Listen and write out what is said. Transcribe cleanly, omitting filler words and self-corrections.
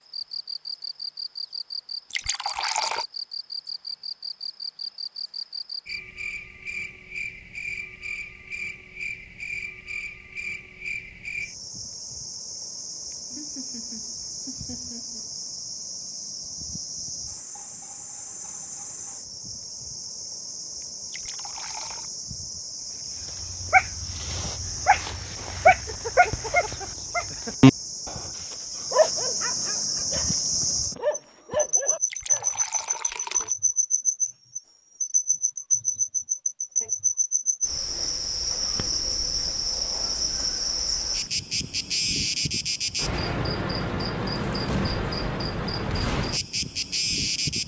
(no speech)